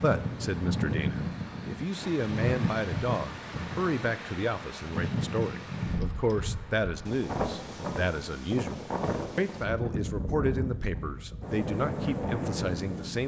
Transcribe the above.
"But," said Mr. Dana, "if you see a man bite a dog, hurry back to the office and write the story. Of course, that is news. That is unusual. A great battle is reported in the papers. They do not keep emphasizing the same